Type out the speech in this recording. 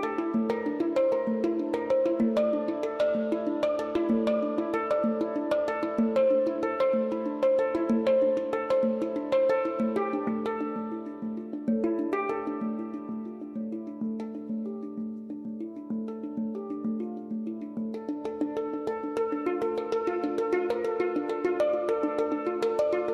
(no speech)